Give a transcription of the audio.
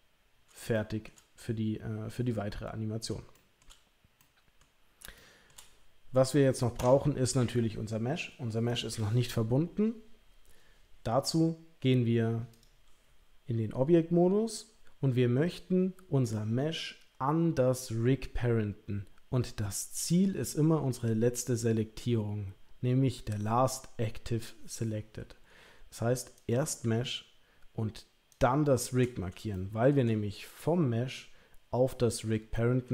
fertig für die weitere Animation. Was wir jetzt noch brauchen, ist natürlich unser Mesh. Unser Mesh ist noch nicht verbunden. Dazu gehen wir in den Objektmodus und wir möchten unser Mesh an das Rig parenten. Und das Ziel ist immer unsere letzte Selektierung, nämlich der Last Active Selected. Das heißt, erst Mesh und dann das Rig markieren, weil wir nämlich vom Mesh auf das Rig parenten